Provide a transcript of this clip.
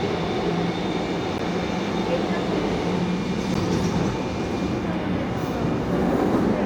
(no speech)